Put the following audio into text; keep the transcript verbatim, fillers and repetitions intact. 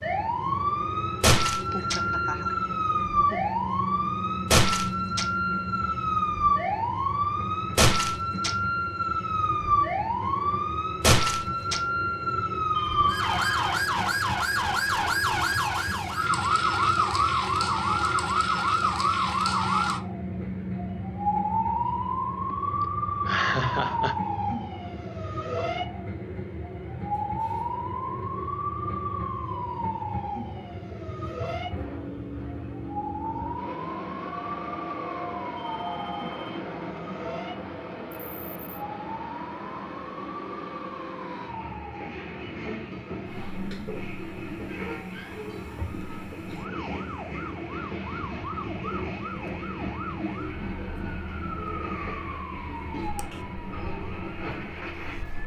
(no speech)